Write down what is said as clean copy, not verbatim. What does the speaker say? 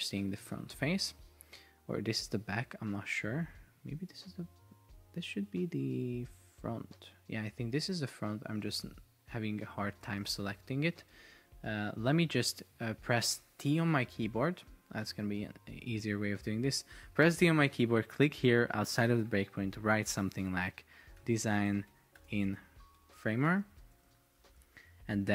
seeing the front face, or this is the back. I'm not sure. Maybe this is this should be the front. Yeah, I think this is the front. I'm just having a hard time selecting it. Let me just press T on my keyboard. That's gonna be an easier way of doing this. Press D on my keyboard, click here outside of the breakpoint, write something like design in Framer, and then